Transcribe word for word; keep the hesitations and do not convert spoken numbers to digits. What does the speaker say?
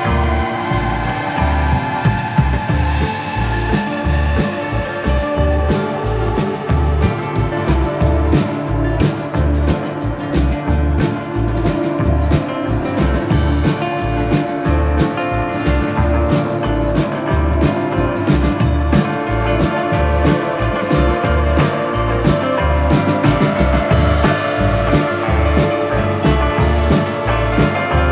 (no speech)